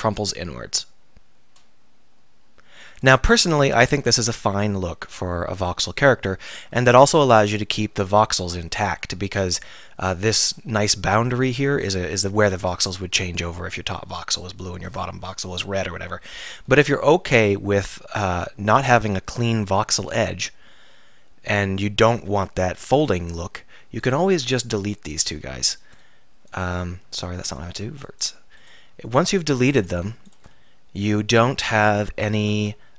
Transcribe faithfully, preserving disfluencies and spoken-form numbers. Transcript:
crumples inwards. Now personally, I think this is a fine look for a voxel character, and that also allows you to keep the voxels intact, because uh, this nice boundary here is, a, is where the voxels would change over if your top voxel was blue and your bottom voxel was red or whatever. But if you're okay with uh, not having a clean voxel edge, and you don't want that folding look, you can always just delete these two guys. Um, sorry, that's not how to do verts. Once you've deleted them, you don't have any